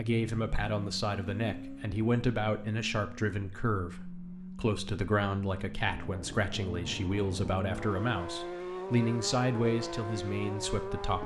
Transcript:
I gave him a pat on the side of the neck, and he went about in a sharp-driven curve, close to the ground like a cat when scratchingly she wheels about after a mouse, leaning sideways till his mane swept the top